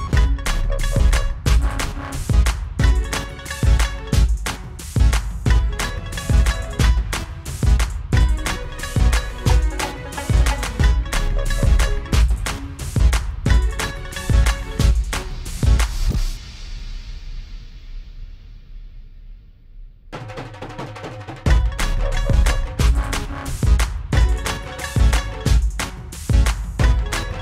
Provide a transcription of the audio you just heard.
(no speech)